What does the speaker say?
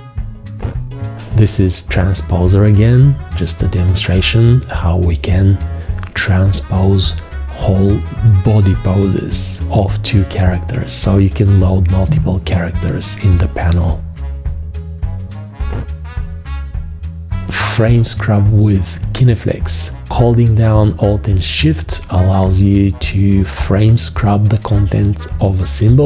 This is transposer again, just a demonstration how we can transpose whole body poses of 2 characters, so you can load multiple characters in the panel. Frame scrub with Kineflex. Holding down Alt and Shift allows you to frame scrub the content of a symbol